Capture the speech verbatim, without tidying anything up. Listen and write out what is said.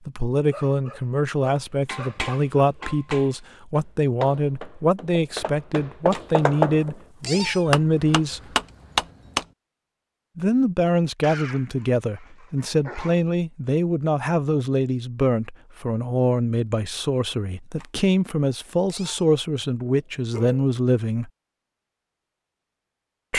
the political and commercial aspects of the polyglot peoples, what they wanted, what they expected, what they needed, racial enmities. Then the barons gathered them together, and said plainly they would not have those ladies burnt for an horn made by sorcery, that came from as false a sorceress and witch as then was living.